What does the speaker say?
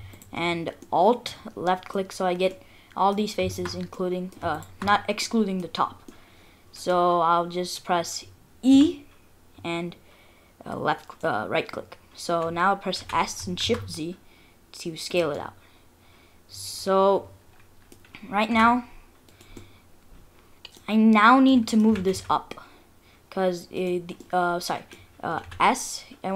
and Alt left click, so I get all these faces, including not excluding the top. So I'll just press E and right click. So now I'll press S and Shift Z to scale it out. So right now I now need to move this up, because S, I